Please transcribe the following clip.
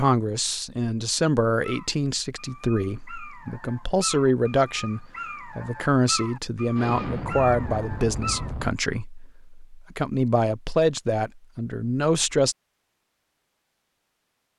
Congress in December 1863 the compulsory reduction of the currency to the amount required by the business of the country, accompanied by a pledge that, under no stress